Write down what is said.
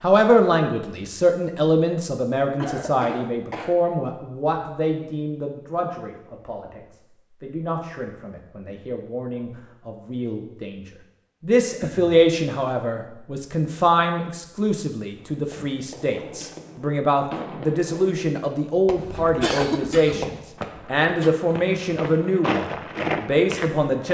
However languidly certain elements of American society may perform what they deem the drudgery of politics, they do not shrink from it when they hear warning of real danger. This affiliation, however, was confined exclusively to the free states, to bring about the dissolution of the old party organizations and the formation of a new one, based upon the